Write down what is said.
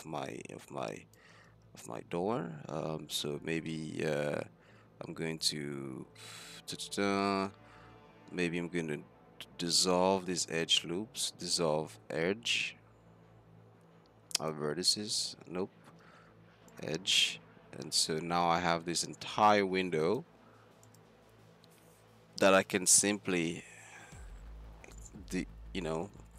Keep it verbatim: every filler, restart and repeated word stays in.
my of my of my door. Um, so maybe uh, I'm going to maybe I'm going to dissolve these edge loops. Dissolve edge. Our vertices. Nope. Edge. And so now I have this entire window that I can simply, the you know,